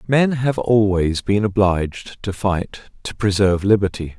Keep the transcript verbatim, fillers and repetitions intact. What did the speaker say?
Men have always been obliged to fight to preserve liberty.